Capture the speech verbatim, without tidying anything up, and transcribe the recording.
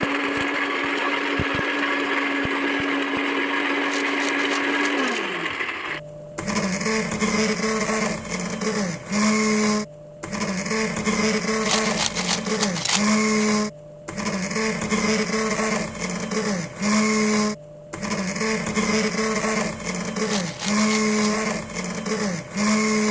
(no speech)